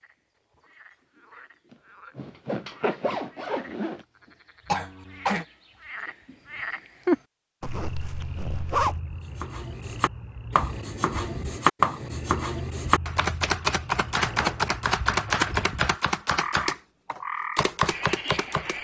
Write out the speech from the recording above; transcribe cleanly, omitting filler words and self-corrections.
(no speech)